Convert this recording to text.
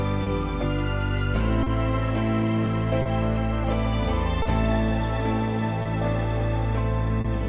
(no speech)